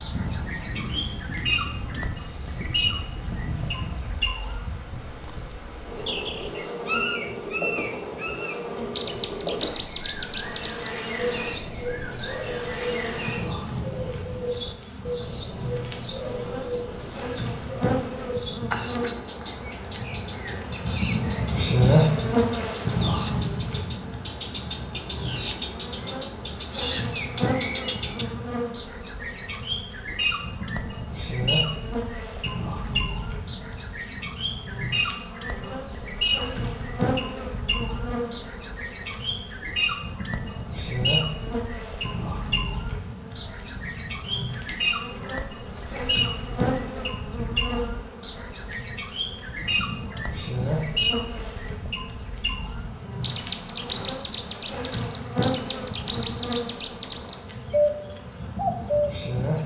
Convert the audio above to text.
(no speech)